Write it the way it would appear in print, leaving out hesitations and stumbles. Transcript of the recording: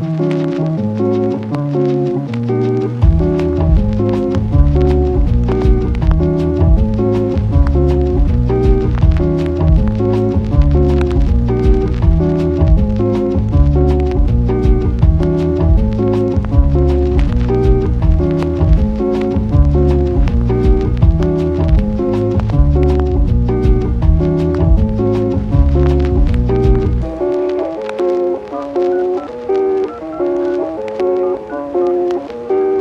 (no speech)